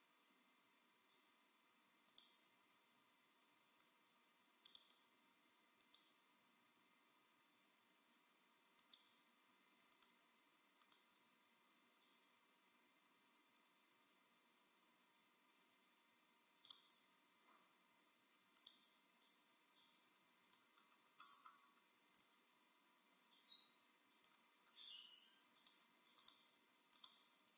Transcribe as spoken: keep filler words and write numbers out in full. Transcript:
(no speech)